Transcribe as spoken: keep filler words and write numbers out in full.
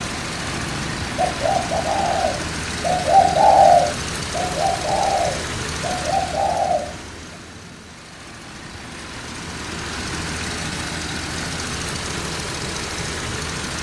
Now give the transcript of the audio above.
(no speech)